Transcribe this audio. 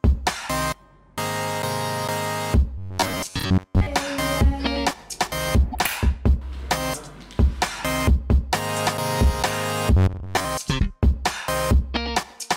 (no speech)